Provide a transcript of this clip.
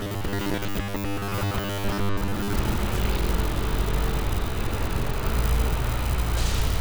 (no speech)